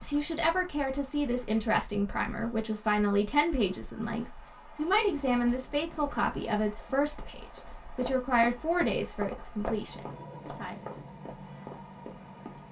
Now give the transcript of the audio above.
If you should ever care to see this interesting primer, which was finally 10 pages in length, you might examine this faithful copy of its first page, which required 4 days for its completion.